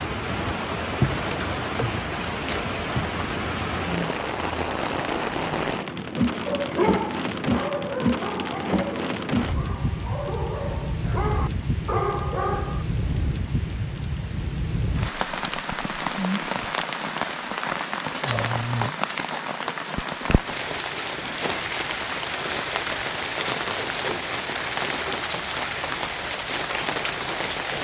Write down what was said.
(no speech)